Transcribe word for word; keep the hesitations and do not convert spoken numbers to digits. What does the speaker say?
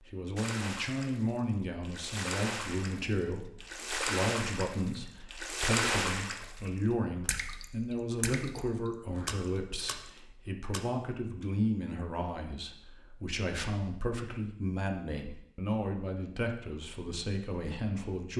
She was wearing a charming morning gown of some light blue material, large buttons, penetrating, alluring, and there was a little quiver on her lips, a provocative gleam in her eyes, which I found perfectly maddening. Annoyed by detectives for the sake of a handful of jewels.